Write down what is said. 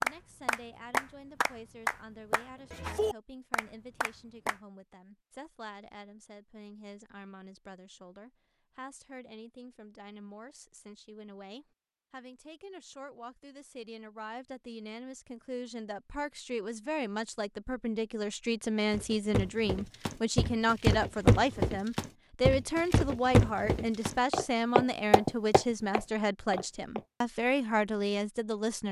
Next Sunday, Adam joined the Poisers on their way out of track, hoping for an invitation to go home with them. "Seth lad," Adam said, putting his arm on his brother's shoulder, "hast heard anything from Dinah Morse since she went away?" Having taken a short walk through the city and arrived at the unanimous conclusion that Park Street was very much like the perpendicular streets a man sees in a dream, which he cannot get up for the life of him, they returned to the White Hart and dispatched Sam on the errand to which his master had pledged him. Laughed very heartily, as did the listener.